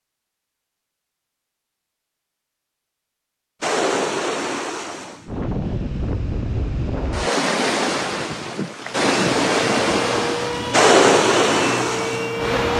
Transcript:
(no speech)